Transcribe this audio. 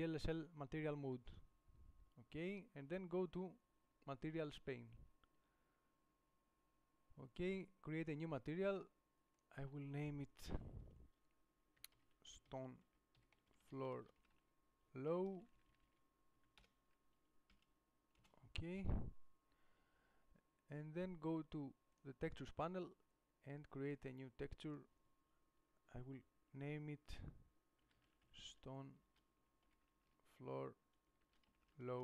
GLSL material mode. Okay, and then go to materials pane. Okay, create a new material. I will name it stone floor low. Okay, and then go to the textures panel and create a new texture. I will name it stone floor low.